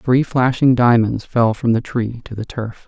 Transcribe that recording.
3 flashing diamonds fell from the tree to the turf.